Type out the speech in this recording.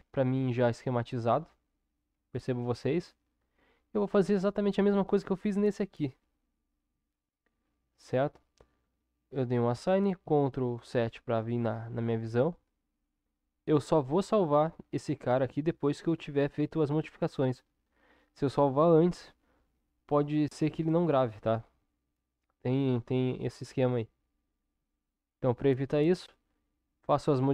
para mim já esquematizado. Percebo vocês. Eu vou fazer exatamente a mesma coisa que eu fiz nesse aqui. Certo? Eu dei um assign, Ctrl 7 para vir na minha visão. Eu só vou salvar esse cara aqui depois que eu tiver feito as modificações. Se eu salvar antes, pode ser que ele não grave, tá? Tem esse esquema aí. Então, para evitar isso, faço as modificações.